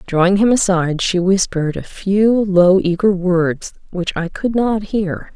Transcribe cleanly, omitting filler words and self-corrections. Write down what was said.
Drawing him aside, she whispered a few low, eager words which I could not hear.